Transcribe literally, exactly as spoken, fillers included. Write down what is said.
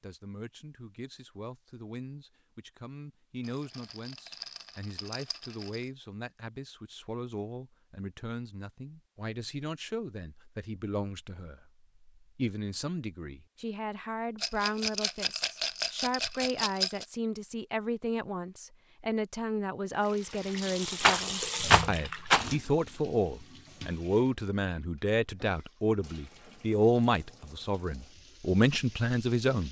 Does the merchant who gives his wealth to the winds, which come he knows not whence, and his life to the waves on that abyss which swallows all and returns nothing? Why does he not show, then, that he belongs to her, even in some degree? She had hard, brown little fists, sharp gray eyes that seemed to see everything at once, and a tongue that was always getting her into trouble. Aye, he thought for all, and woe to the man who dared to doubt audibly the all-might of the sovereign, or mention plans of his own.